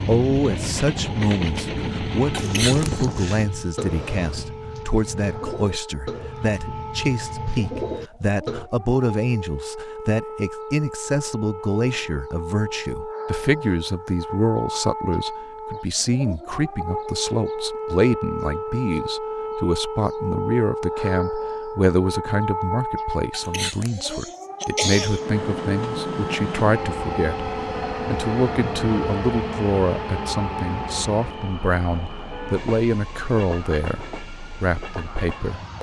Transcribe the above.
Oh, at such moments, what mournful glances did he cast towards that cloister, that chaste peak, that abode of angels, that inaccessible glacier of virtue. The figures of these rural settlers could be seen creeping up the slopes, laden like bees, to a spot in the rear of the camp where there was a kind of marketplace on the greensward. It made her think of things which she tried to forget, and to look into a little drawer at something soft and brown that lay in a curl there, wrapped in paper.